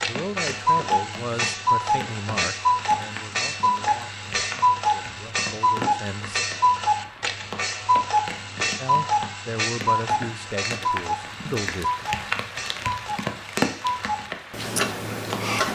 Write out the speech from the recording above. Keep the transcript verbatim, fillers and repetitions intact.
The road I traveled was but faintly marked, and was often walked with rough boulders and now there were but a few stagnant pools filled with